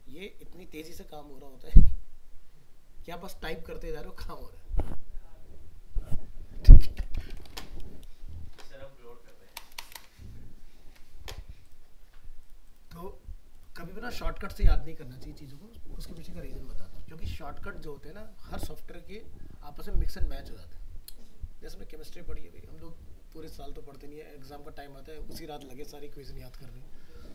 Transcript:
ये इतनी तेजी से काम हो रहा होता है क्या बस टाइप करते जा रहे हो, काम हो रहा है। ठीक है सर, हम लोड कर रहे हैं तो कभी भी ना शॉर्टकट से याद नहीं करना चाहिए चीज़ों को। उसके पीछे का रीज़न बताता हूँ, क्योंकि शॉर्टकट जो होते हैं ना हर सॉफ्टवेयर के आपस में मिक्स एंड मैच हो जाते हैं। जैसे हमने केमिस्ट्री पढ़ी है भाई, हम लोग पूरे साल तो पढ़ते नहीं है, एग्जाम का टाइम आता है उसी रात लगे सारी क्वेश्चन याद करने।